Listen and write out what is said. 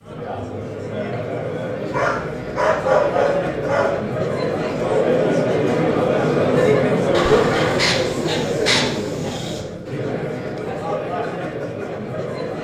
(no speech)